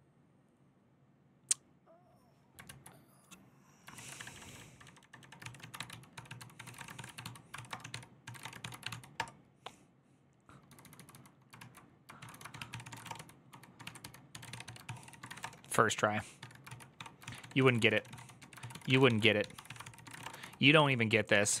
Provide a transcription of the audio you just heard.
First try. You wouldn't get it. You wouldn't get it. You don't even get this.